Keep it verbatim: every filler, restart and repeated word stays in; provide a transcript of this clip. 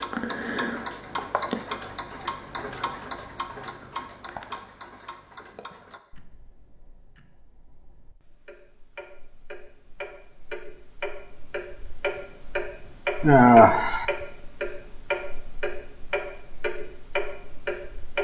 Uh,